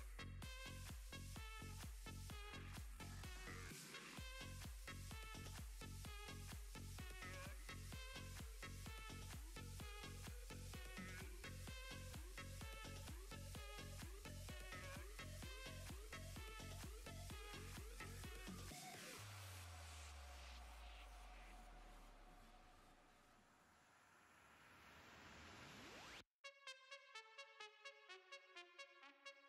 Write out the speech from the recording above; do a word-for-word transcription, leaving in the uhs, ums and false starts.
(no speech)